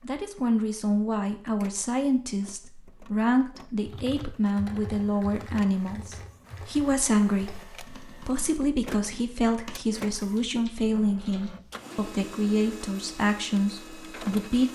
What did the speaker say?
That is one reason why our scientists ranked the ape man with the lower animals. He was angry, possibly because he felt his resolution failing him of the creator's actions would be